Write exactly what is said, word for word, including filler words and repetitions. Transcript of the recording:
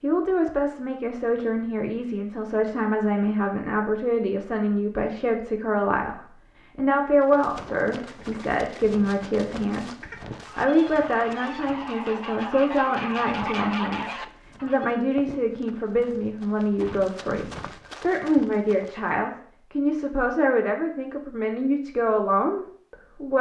He will do his best to make your sojourn here easy until such time as I may have an opportunity of sending you by ship to Carlisle. And now farewell, sir, he said, giving Matthias' hand. I regret that at nine times my sister was so gallant and right into my hands, and that my duty to the king forbids me from letting you go free. Certainly, my dear child. Can you suppose I would ever think of permitting you to go alone?